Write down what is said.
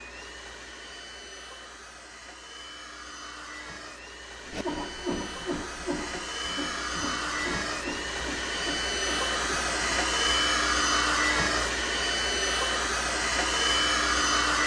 (no speech)